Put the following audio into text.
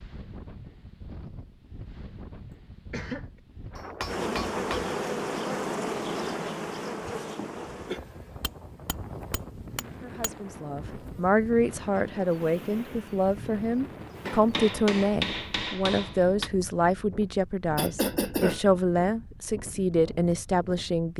Love. Marguerite's heart had awakened with love for him. Comte de Tournay, one of those whose life would be jeopardized if Chauvelin succeeded in establishing